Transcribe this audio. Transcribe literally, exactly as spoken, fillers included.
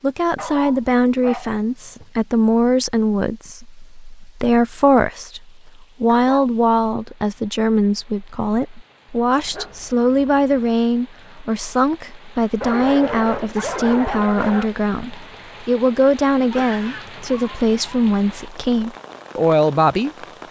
Look outside the boundary fence at the moors and woods. They are forest, wild walled as the Germans would call it, washed slowly by the rain, or sunk by the dying out of the steam power underground. It will go down again to the place from whence it came. Oil, Bobby?